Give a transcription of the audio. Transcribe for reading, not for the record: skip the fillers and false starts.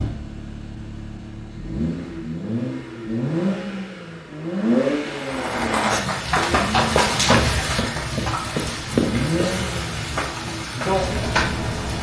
(no speech)